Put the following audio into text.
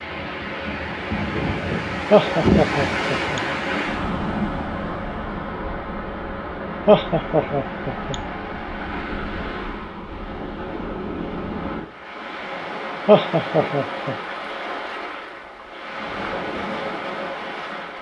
(no speech)